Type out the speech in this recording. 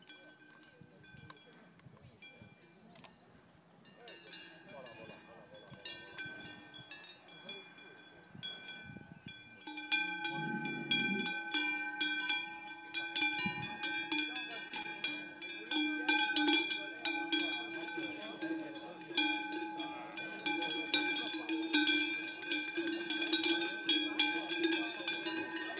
(no speech)